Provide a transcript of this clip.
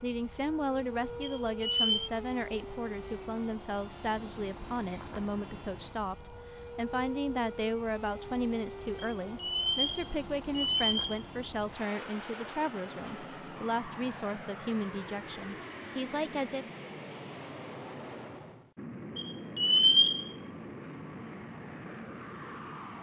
leaving Sam Weller to rescue the luggage from the 7 or 8 porters who flung themselves savagely upon it the moment the coach stopped, and finding that they were about 20 minutes too early, Mr. Pickwick and his friends went for shelter into the traveler's room, the last resource of human dejection. He's like as if